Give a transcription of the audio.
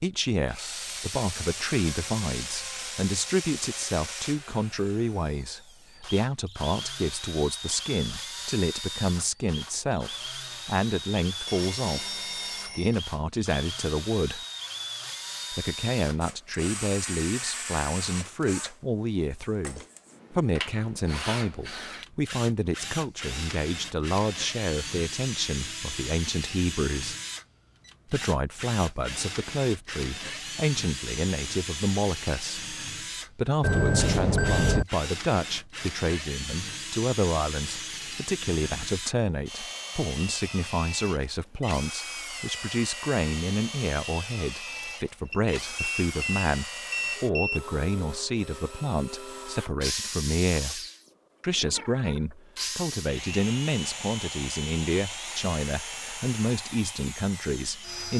Each year, the bark of a tree divides and distributes itself two contrary ways. The outer part gives towards the skin till it becomes skin itself, and at length falls off. The inner part is added to the wood. The cacao nut tree bears leaves, flowers and fruit all the year through. From the accounts in the Bible, we find that its culture engaged a large share of the attention of the ancient Hebrews. The dried flower buds of the clove tree, anciently a native of the Moluccas, but afterwards transplanted by the Dutch, who traded in them, to other islands, particularly that of Ternate. Corn signifies a race of plants which produce grain in an ear or head, fit for bread, the food of man, or the grain or seed of the plant, separated from the ear. Precious grain, cultivated in immense quantities in India, China, and most eastern countries,